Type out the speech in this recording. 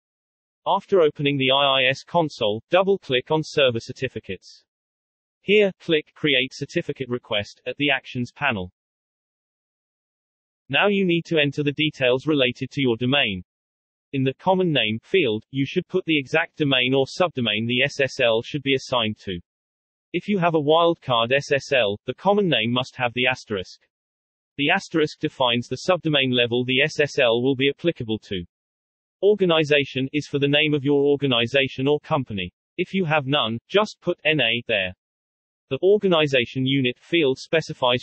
After opening the IIS console, double-click on Server Certificates. Here, click Create Certificate Request at the Actions panel. Now you need to enter the details related to your domain. In the Common Name field, you should put the exact domain or subdomain the SSL should be assigned to. If you have a wildcard SSL, the common name must have the asterisk. The asterisk defines the subdomain level the SSL will be applicable to. Organization is for the name of your organization or company. If you have none, just put NA there. The Organization Unit field specifies